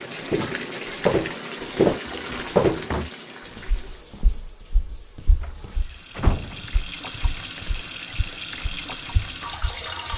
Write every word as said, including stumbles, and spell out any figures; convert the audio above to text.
(no speech)